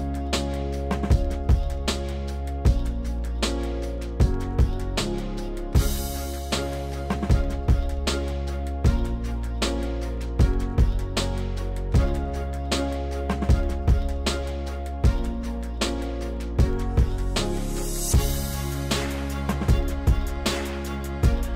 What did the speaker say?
(no speech)